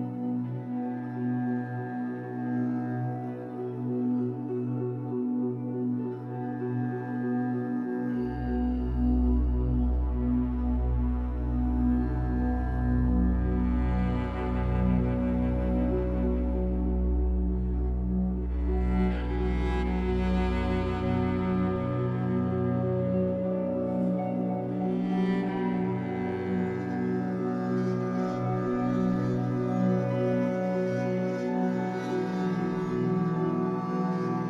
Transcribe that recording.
(no speech)